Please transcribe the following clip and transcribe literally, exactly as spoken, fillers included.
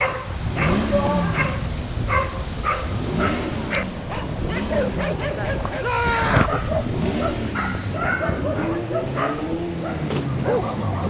(no speech)